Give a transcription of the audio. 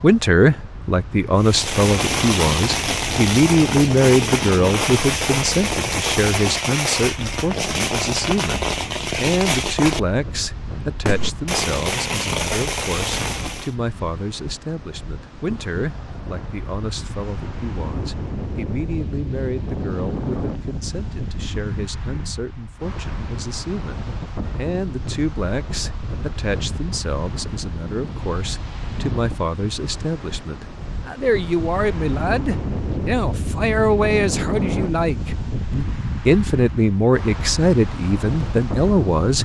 Winter, like the honest fellow that he was, immediately married the girl who had consented to share his uncertain fortune as a seaman, and the two blacks attached themselves as a matter of course to my father's establishment. Winter, like the honest fellow that he was, immediately married the girl who had consented to share his uncertain fortune as a seaman, and the two blacks attached themselves as a matter of course to my father's establishment. There you are, my lad. Now fire away as hard as you like. Infinitely more excited even than Ella was